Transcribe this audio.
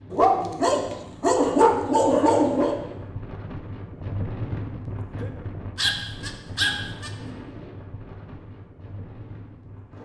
(no speech)